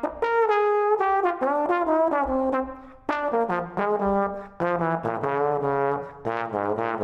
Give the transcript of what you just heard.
(no speech)